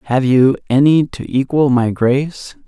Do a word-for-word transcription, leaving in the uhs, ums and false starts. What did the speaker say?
Have you any to equal my grace?